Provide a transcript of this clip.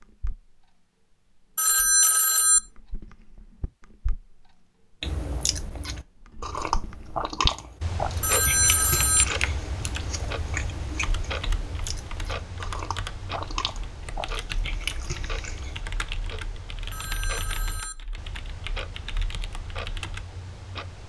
(no speech)